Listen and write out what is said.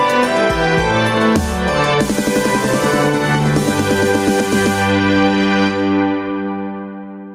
(no speech)